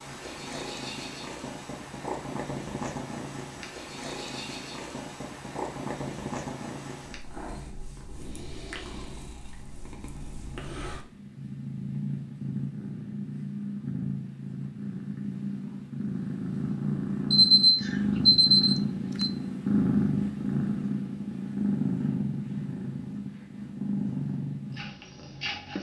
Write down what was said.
(no speech)